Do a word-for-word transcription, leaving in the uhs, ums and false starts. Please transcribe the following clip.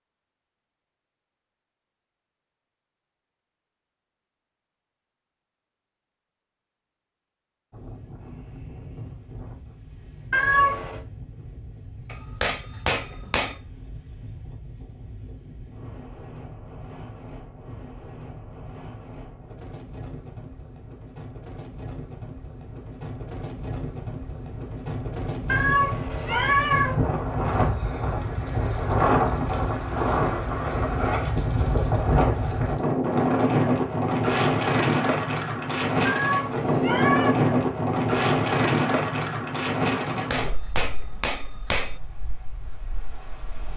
(no speech)